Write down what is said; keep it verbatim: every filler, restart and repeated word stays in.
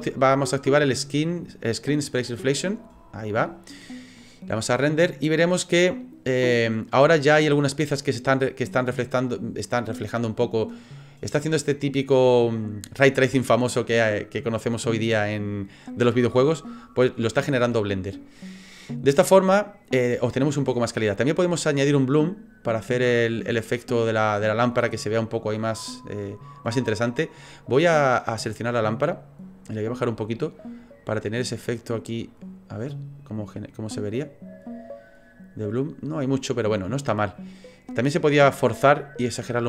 vamos a activar el skin, Screen Space Reflection. Ahí va. Le vamos a render y veremos que eh, ahora ya hay algunas piezas que, se están, que están, reflejando, están reflejando un poco. Está haciendo este típico ray tracing famoso que, que conocemos hoy día en, de los videojuegos. Pues lo está generando Blender. De esta forma eh, obtenemos un poco más calidad. También podemos añadir un bloom para hacer el, el efecto de la, de la lámpara, que se vea un poco ahí más, eh, más interesante. Voy a, a seleccionar la lámpara. Le voy a bajar un poquito para tener ese efecto aquí. A ver cómo, cómo se vería. De bloom no hay mucho, pero bueno, no está mal. También se podía forzar y exagerarlo